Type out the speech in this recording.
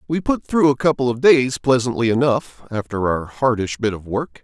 We put through a couple of days pleasantly enough after our hardish bit of work.